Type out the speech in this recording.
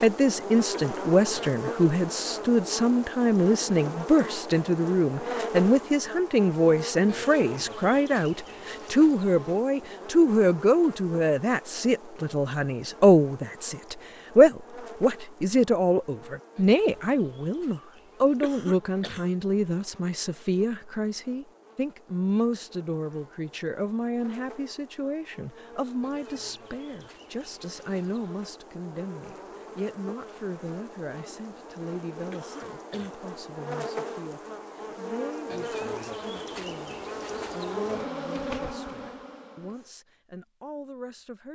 At this instant Western, who had stood some time listening, burst into the room, and with his hunting voice and phrase cried out, "To her, boy, to her, go to her, that's it, little honeys, oh, that's it. Well, what, is it all over?" "Nay, I will not." "Oh, don't look unkindly thus, my Sophia," cries he. "Think, most adorable creature, of my unhappy situation, of my despair. Justice, I know, must condemn me, yet not for the letter I sent to Lady Bellaston. Impossible, my Sophia. They were first and foremost a Lord Winchester once, and all the rest of her